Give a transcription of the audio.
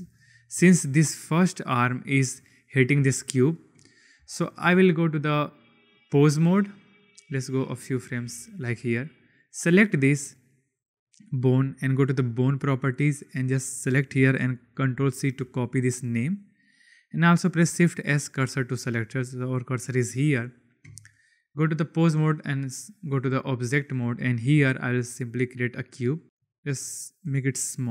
since this first arm is hitting this cube. So I will go to the pose mode. Let's go a few frames like here. Select this bone and go to the bone properties and just select here and Ctrl C to copy this name. And also press Shift S cursor to select it. So our cursor is here. Go to the pose mode and go to the object mode, and here I will simply create a cube. Just make it small.